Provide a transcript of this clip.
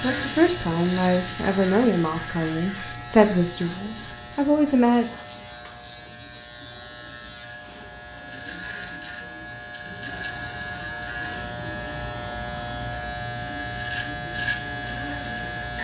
"That's the first time I've ever known him off, Carling," said the steward. "I've always imagined